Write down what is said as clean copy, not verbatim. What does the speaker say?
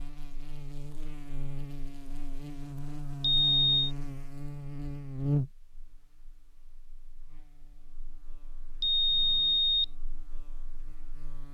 (no speech)